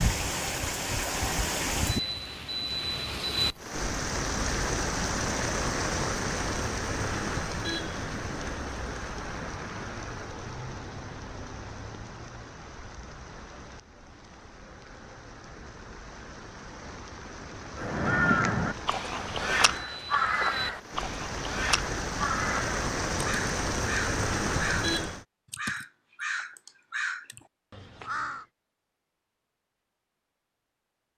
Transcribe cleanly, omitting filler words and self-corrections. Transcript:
(no speech)